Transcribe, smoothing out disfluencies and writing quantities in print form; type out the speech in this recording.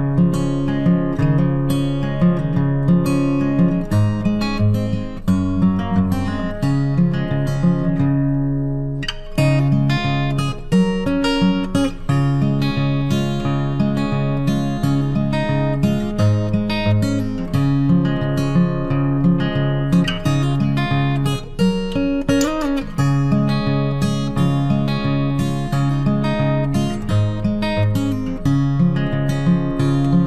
(no speech)